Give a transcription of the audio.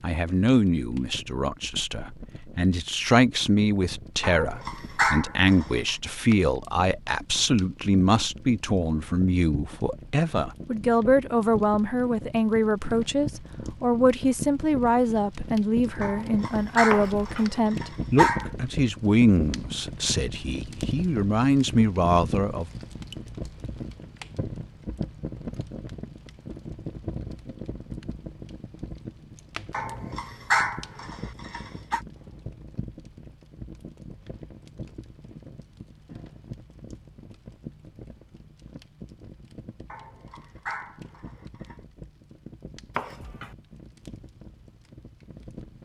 I have known you, Mr. Rochester, and it strikes me with terror and anguish to feel I absolutely must be torn from you forever." Would Gilbert overwhelm her with angry reproaches, or would he simply rise up and leave her in unutterable contempt? "Look at his wings," said he. "He reminds me rather of..."